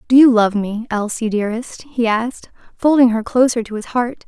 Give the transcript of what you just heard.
"Do you love me, Elsie dearest?" he asked, folding her closer to his heart.